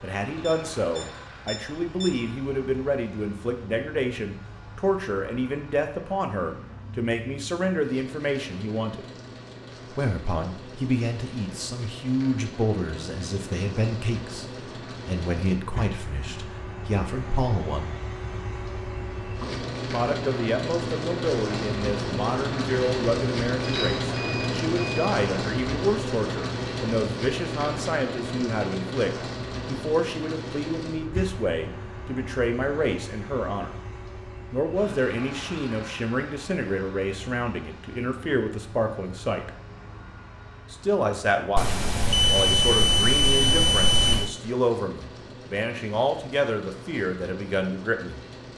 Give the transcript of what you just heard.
But had he done so, I truly believe he would have been ready to inflict degradation, torture, and even death upon her to make me surrender the information he wanted. Whereupon he began to eat some huge boulders as if they had been cakes, and when he had quite finished, he offered Paul one. Product of the utmost of nobility in this modern, virile, rugged American race, she would have died under even worse torture than those vicious non-scientists knew how to inflict, before she would have pleaded with me this way to betray my race and her honor. Nor was there any sheen of shimmering disintegrator rays surrounding it to interfere with the sparkling sight. Still I sat watching, while a sort of dreamy indifference seemed to steal over me, banishing altogether the fear that had begun to grip me.